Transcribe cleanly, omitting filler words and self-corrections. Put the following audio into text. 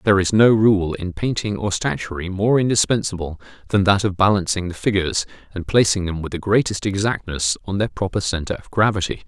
There is no rule in painting or statuary more indispensable than that of balancing the figures and placing them with the greatest exactness on their proper center of gravity.